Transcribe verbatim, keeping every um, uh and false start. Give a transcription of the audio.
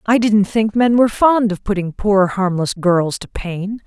I didn't think men were fond of putting poor, harmless girls to pain.